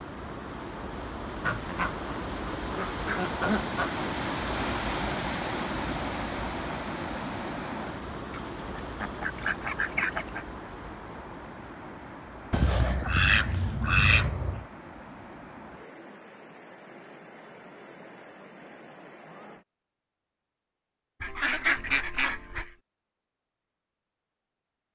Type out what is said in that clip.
(no speech)